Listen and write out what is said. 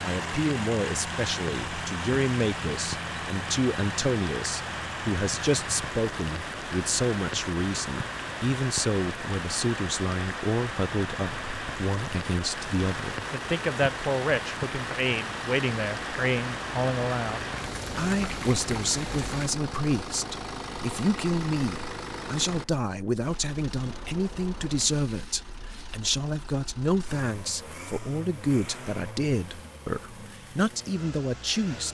I appeal more especially to Eurymachus and to Antonius, who has just spoken with so much reason. Even so, were the suitors lying or huddled up, one against the other. And think of that poor wretch hoping for aid, waiting there, praying, calling aloud. I was still sacrificing a priest. If you kill me, I shall die without having done anything to deserve it, and shall have got no thanks for all the good that I did, not even though I choose